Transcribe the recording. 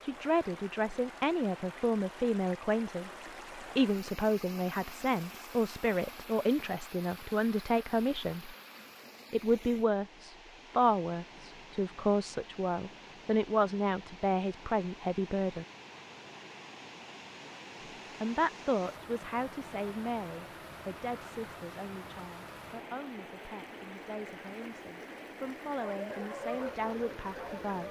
She dreaded addressing any other form of female acquaintance, even supposing they had sense, or spirit, or interest enough to undertake her mission. It would be worse, far worse, to have caused such woe, than it was now to bear his present heavy burden. And that thought was how to save Mary, her dead sister's only child, her own little pet in the days of her innocence, from following in the same downward path to vice.